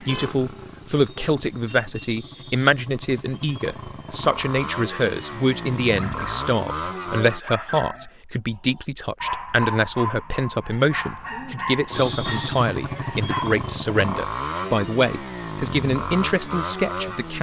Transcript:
beautiful, full of Celtic vivacity, imaginative and eager. Such a nature as hers would, in the end, be starved unless her heart could be deeply touched and unless all her pent-up emotion could give itself up entirely in the great surrender. By the way, has given an interesting sketch of the